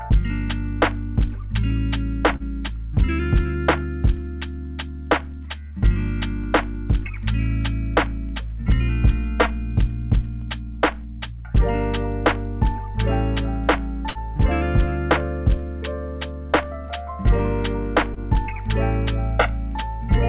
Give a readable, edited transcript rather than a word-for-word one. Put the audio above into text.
(no speech)